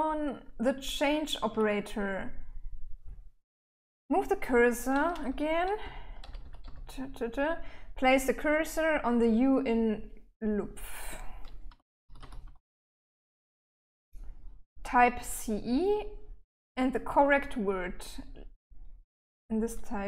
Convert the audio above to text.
On the change operator, move the cursor again, place the cursor on the U in loop. Type CE and the correct word in this type.